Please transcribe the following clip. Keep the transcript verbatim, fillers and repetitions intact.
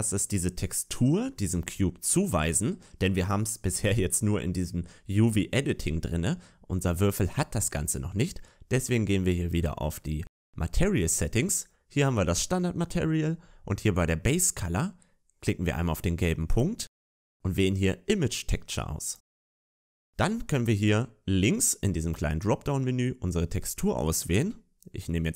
erstes diese Textur diesem Cube zuweisen, denn wir haben es bisher jetzt nur in diesem U V-Editing drinne. Unser Würfel hat das Ganze noch nicht, deswegen gehen wir hier wieder auf die Material Settings. Hier haben wir das Standard Material und hier bei der Base Color klicken wir einmal auf den gelben Punkt und wählen hier Image Texture aus. Dann können wir hier links in diesem kleinen Dropdown-Menü unsere Textur auswählen. Ich nehme jetzt